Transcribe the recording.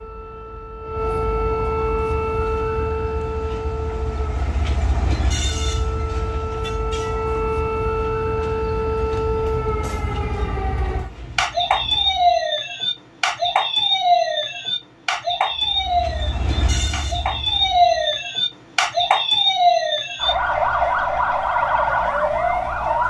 (no speech)